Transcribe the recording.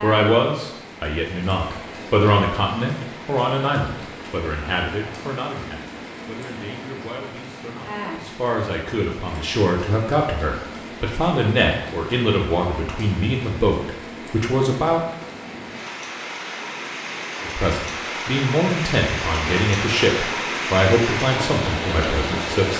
Where I was, I yet knew not, whether on a continent or on an island, whether inhabited or not inhabited, whether in danger of wild beasts or not. As far as I could upon the shore to have got to her, but found a neck or inlet of water between me and the boat, which was about the present, being more intent upon getting at the ship, for I hoped to find something for my present subsistence.